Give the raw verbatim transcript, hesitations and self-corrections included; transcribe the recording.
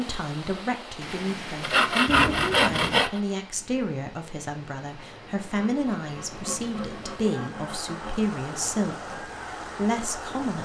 time directly beneath her, and in looking down upon the exterior of his umbrella, her feminine eyes perceived it to be of superior silk, less common